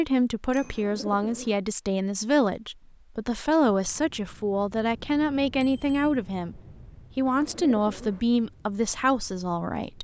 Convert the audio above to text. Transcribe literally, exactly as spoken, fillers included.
him to put up here as long as he had to stay in this village. But the fellow is such a fool that I cannot make anything out of him. He wants to know if the beam of this house is all right.